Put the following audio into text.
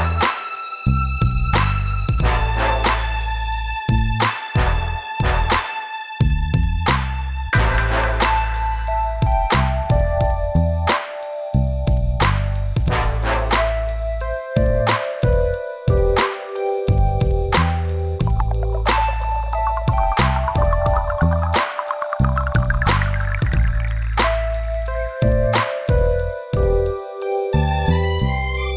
(no speech)